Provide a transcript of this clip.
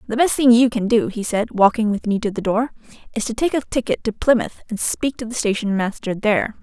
"The best thing you can do," he said, walking with me to the door, "is to take a ticket to Plymouth and speak to the station master there.